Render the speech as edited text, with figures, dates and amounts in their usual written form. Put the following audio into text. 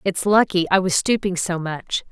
It's lucky I was stooping so much.